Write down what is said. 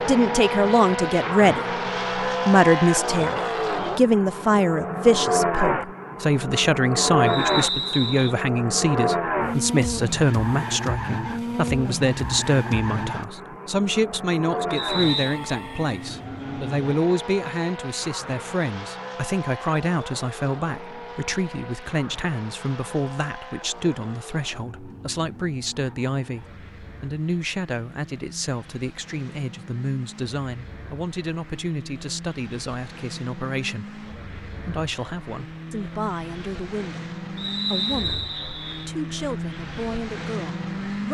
Didn't take her long to get ready, muttered Miss Terry, giving the fire a vicious poke. Save for the shuddering sigh which whispered through the overhanging cedars, and Smith's eternal match-striking. Nothing was there to disturb me in my task. Some ships may not get through their exact place, but they will always be at hand to assist their friends. I think I cried out as I fell back, retreated with clenched hands from before that which stood on the threshold. A slight breeze stirred the ivy, and a new shadow added itself to the extreme edge of the moon's design. I wanted an opportunity to study the Zyatkis in operation, and I shall have one. By under the window, a woman, 2 children, a boy and a girl,